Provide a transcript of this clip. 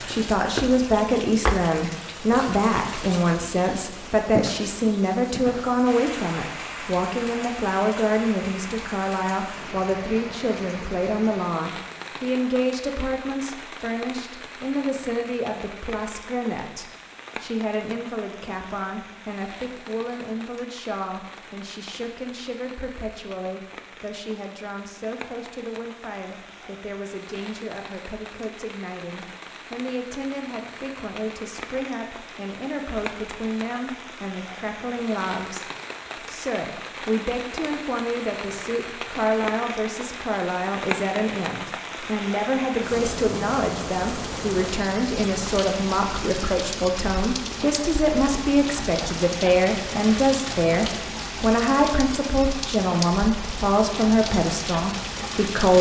She thought she was back at East Lynne, not back in one sense, but that she seemed never to have gone away from it, walking in the flower garden with Mr. Carlyle while the 3 children played on the lawn. The engaged apartments furnished in the vicinity of the Place Grenette. She had an invalid cap on and a thick woolen invalid shawl, and she shook and shivered perpetually, though she had drawn so close to the wood fire that there was a danger of her petticoats igniting, and the attendant had frequently to spring up and interpose between them and the crackling logs. Sir, we beg to inform you that the suit Carlyle versus Carlyle is at an end. And never had the grace to acknowledge them, he returned in a sort of mock reproachful tone, just as it must be expected to fare, and does fare, when a high-principled gentlewoman falls from her pedestal. He